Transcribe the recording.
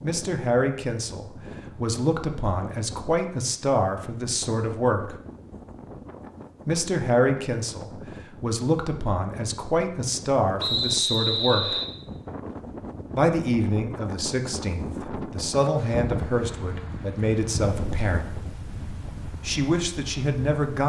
Mr. Harry Kinsell was looked upon as quite a star for this sort of work. Mr. Harry Kinsell was looked upon as quite a star for this sort of work. By the evening of the 16th, the subtle hand of Hurstwood had made itself apparent. She wished that she had never gone